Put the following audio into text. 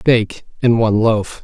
bake in one loaf.